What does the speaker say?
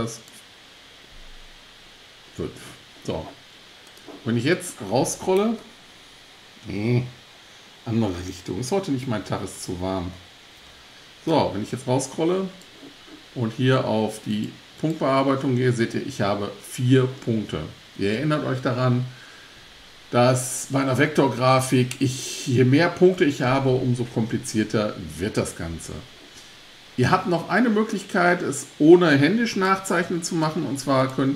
5. So. Wenn ich jetzt rausscrolle, andere Richtung. Ist heute nicht mein Tag, ist zu warm. So, wenn ich jetzt rausscrolle und hier auf die Punktbearbeitung gehe, seht ihr, ich habe 4 Punkte. Ihr erinnert euch daran, dass bei einer Vektorgrafik, je mehr Punkte ich habe, umso komplizierter wird das Ganze. Ihr habt noch eine Möglichkeit, es ohne händisch nachzeichnen zu machen, und zwar könnt